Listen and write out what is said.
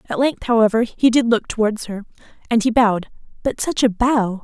At length, however, he did look towards her, and he bowed, but such a bow!